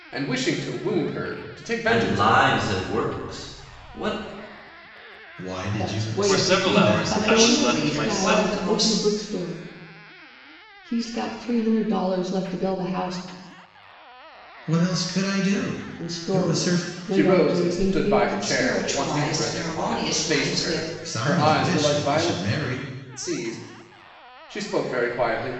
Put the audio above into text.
and wishing to wound her, to take vengeance. And lives and works. What? Why did you... For several hours, I was left to myself. Open the bookstore. He's got $300 left to build a house. What else could I do? She rose and stood by her chair, once interested, and faced her. Her eyes were like violet seas. She spoke very quietly.